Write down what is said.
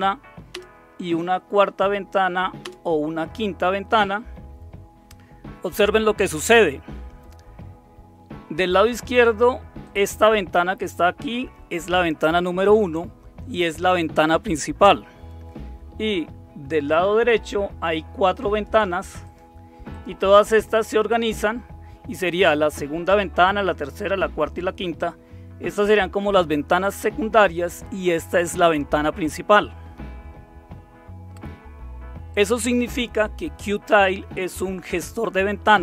y una cuarta ventana o una quinta ventana. Observen lo que sucede. Del lado izquierdo, esta ventana que está aquí es la ventana número 1 y es la ventana principal. Y del lado derecho hay 4 ventanas y todas estas se organizan y sería la segunda ventana, la tercera, la cuarta y la quinta. Estas serían como las ventanas secundarias y esta es la ventana principal. Eso significa que Qtile es un gestor de ventanas.